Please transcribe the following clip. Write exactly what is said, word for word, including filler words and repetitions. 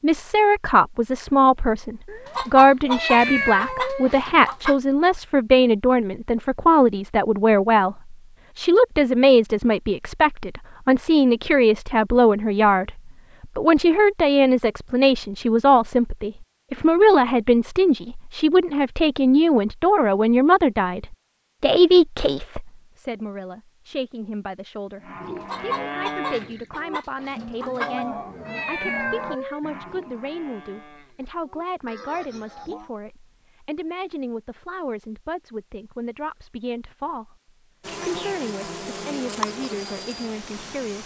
Miss Sarah Copp was a small person, garbed in shabby black, with a hat chosen less for vain adornment than for qualities that would wear well. She looked as amazed as might be expected on seeing the curious tableau in her yard, but when she heard Diana's explanation she was all sympathy. "If Marilla had been stingy she wouldn't have taken you and Dora when your mother died." "Davy Keith," said Marilla, shaking him by the shoulder, "didn't I forbid you to climb up on that table again? I kept thinking how much good the rain will do, and how glad my garden must be for it, and imagining what the flowers and buds would think when the drops began to fall. Concerning which, if any of my readers are ignorant and curious,